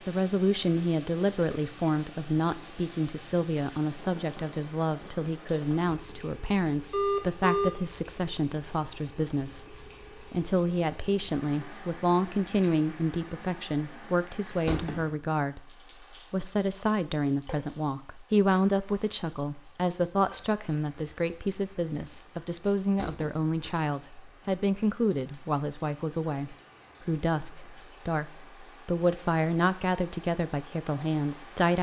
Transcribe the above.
The resolution he had deliberately formed of not speaking to Sylvia on the subject of his love till he could announce to her parents the fact of his succession to Foster's business, until he had patiently, with long continuing and deep affection, worked his way into her regard, was set aside during the present walk. He wound up with a chuckle, as the thought struck him that this great piece of business of disposing of their only child had been concluded while his wife was away. Grew dusk, dark. The wood fire, not gathered together by careful hands, died